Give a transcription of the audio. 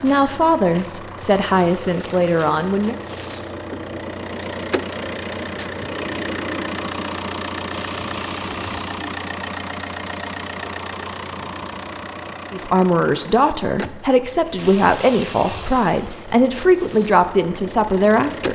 "Now, Father," said Hyacinth later on, when Armorer's daughter had accepted without any false pride, and had frequently dropped in to supper thereafter.